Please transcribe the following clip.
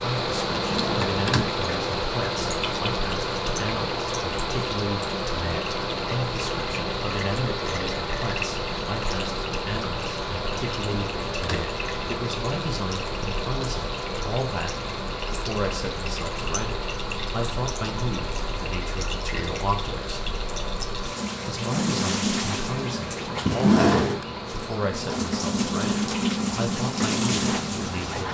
Biodynamic plants sometimes stand out as a particularly dramatic. Any description of inanimate plants sometimes animals are particularly dramatic. It was by design to compose all that before I set myself to write it. I thought I knew the nature of material objects. It was by design to compose all that before I set myself to write it. I thought I knew the nature of